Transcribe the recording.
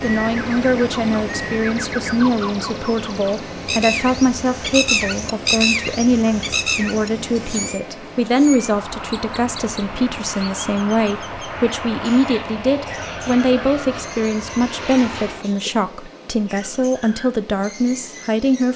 The gnawing hunger which I now experienced was nearly insupportable, and I felt myself capable of going to any lengths in order to appease it. We then resolved to treat Augustus and Peterson the same way, which we immediately did, when they both experienced much benefit from the shock. Tin Vessel, until the darkness, hiding her